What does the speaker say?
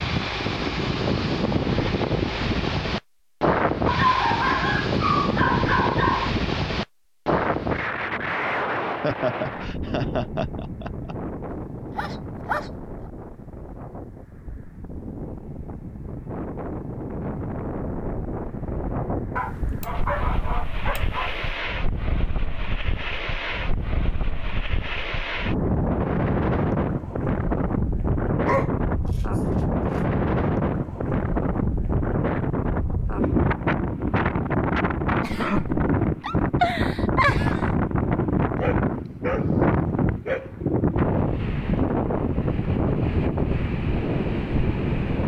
(no speech)